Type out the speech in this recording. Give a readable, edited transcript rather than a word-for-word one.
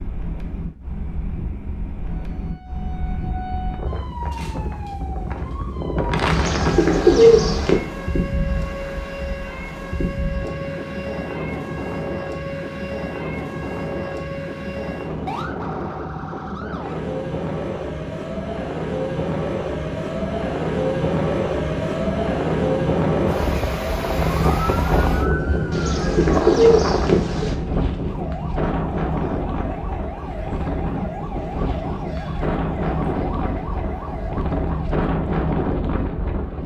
(no speech)